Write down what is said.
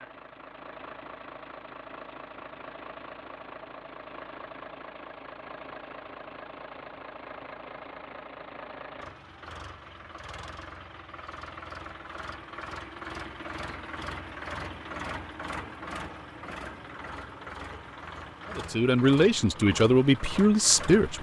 Attitude and relations to each other will be purely spiritual.